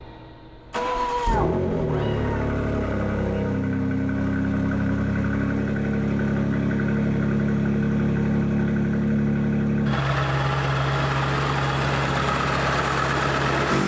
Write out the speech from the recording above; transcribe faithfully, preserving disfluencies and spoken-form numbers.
(no speech)